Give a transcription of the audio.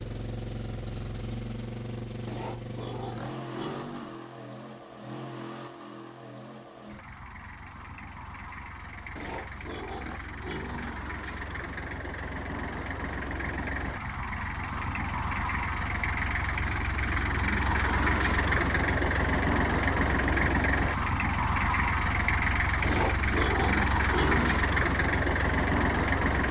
(no speech)